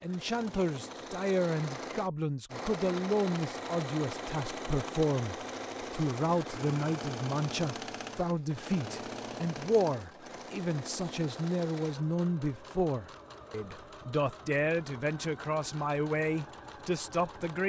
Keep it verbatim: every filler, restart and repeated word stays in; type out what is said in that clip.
Enchanters, dire and goblins could alone this arduous task perform, to rout the Knight of Mancha, foul defeat, and war, even such as ne'er was known before. Doth dare to venture across my way, to stop the great